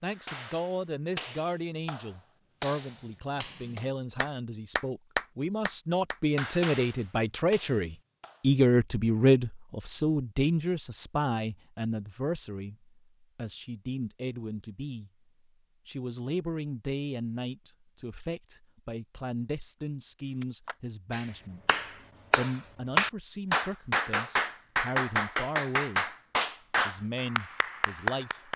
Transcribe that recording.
Thanks to God and this guardian angel, fervently clasping Helen's hand as he spoke. We must not be intimidated by treachery. Eager to be rid of so dangerous a spy and adversary as she deemed Edwin to be, she was labouring day and night to effect by clandestine schemes his banishment, when an unforeseen circumstance carried him far away. His men, his life,